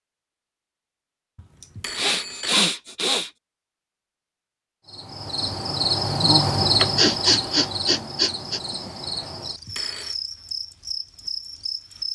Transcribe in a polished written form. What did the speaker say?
(no speech)